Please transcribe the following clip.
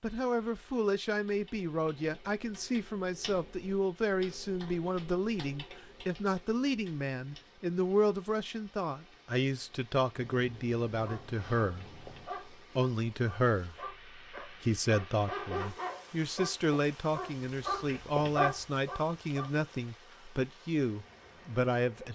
But however foolish I may be, Rodia, I can see for myself that you will very soon be one of the leading, if not the leading man, in the world of Russian thought." I used to talk a great deal about it to her. Only to her, he said thoughtfully. "Your sister lay talking in her sleep all last night, talking of nothing but you." But I have